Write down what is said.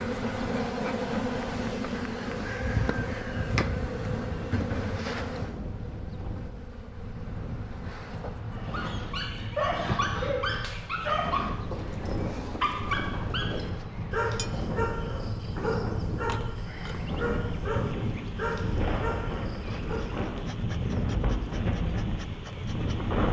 (no speech)